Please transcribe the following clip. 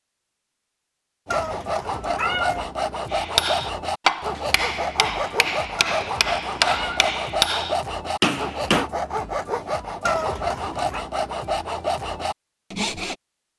(no speech)